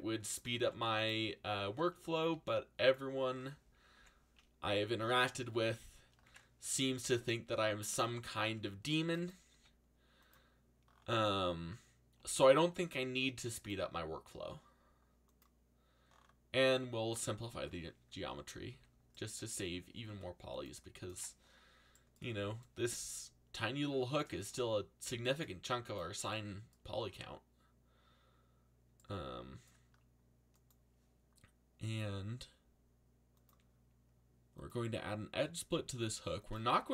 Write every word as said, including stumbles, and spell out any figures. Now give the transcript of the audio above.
would speed up my uh, workflow, but everyone I have interacted with seems to think that I am some kind of demon. Um, so I don't think I need to speed up my workflow. And we'll simplify the geometry just to save even more polys, because, you know, this tiny little hook is still a significant chunk of our sine poly count. Um, and we're going to add an edge split to this hook. We're not going